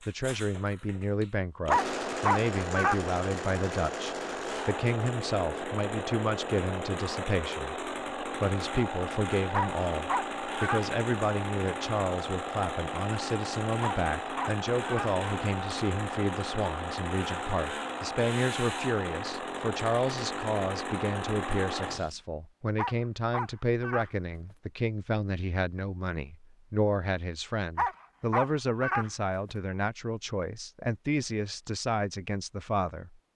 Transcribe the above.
The treasury might be nearly bankrupt. The navy might be routed by the Dutch. The king himself might be too much given to dissipation. But his people forgave him all, because everybody knew that Charles would clap an honest citizen on the back and joke with all who came to see him feed the swans in Regent Park. The Spaniards were furious, for Charles's cause began to appear successful. When it came time to pay the reckoning, the king found that he had no money, nor had his friend. The lovers are reconciled to their natural choice, and Theseus decides against the father.